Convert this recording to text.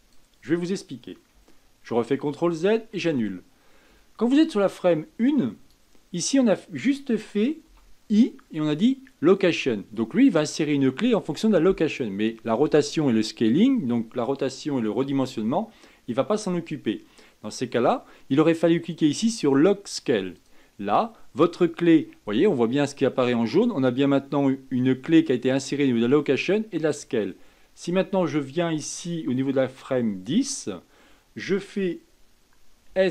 Je vais vous expliquer. Je refais CTRL Z et j'annule. Quand vous êtes sur la frame 1, ici on a juste fait I et on a dit location. Donc lui il va insérer une clé en fonction de la location. Mais la rotation et le scaling, donc la rotation et le redimensionnement, il ne va pas s'en occuper. Dans ces cas-là, il aurait fallu cliquer ici sur Lock Scale. Là, votre clé, vous voyez, on voit bien ce qui apparaît en jaune. On a bien maintenant une clé qui a été insérée au niveau de la location et de la scale. Si maintenant je viens ici au niveau de la frame 10, je fais